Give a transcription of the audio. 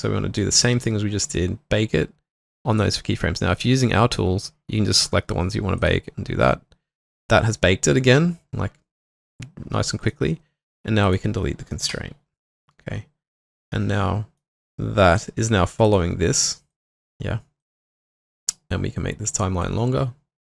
So we want to do the same thing as we just did, bake it on those keyframes. Now, if you're using our tools, you can just select the ones you want to bake and do that. That has baked it again, like nice and quickly. And now we can delete the constraint. Okay. And now that is now following this. Yeah. And we can make this timeline longer.